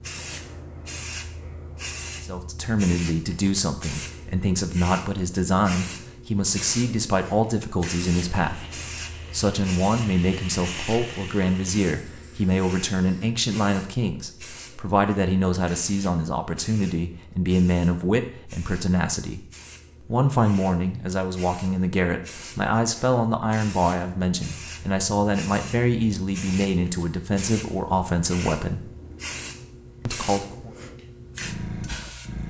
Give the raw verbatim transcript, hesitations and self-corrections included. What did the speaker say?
Self-determinedly to do something, and thinks of naught but his design, he must succeed despite all difficulties in his path. Such an one may make himself Pope or Grand Vizier, he may overturn an ancient line of kings, provided that he knows how to seize on his opportunity and be a man of wit and pertinacity. One fine morning, as I was walking in the garret, my eyes fell on the iron bar I have mentioned, and I saw that it might very easily be made into a defensive or offensive weapon. Called